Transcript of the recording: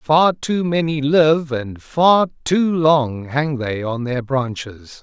Far too many live and far too long hang they on their branches.